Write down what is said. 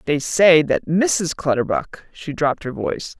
They say that Mrs. Clutterbuck, she dropped her voice,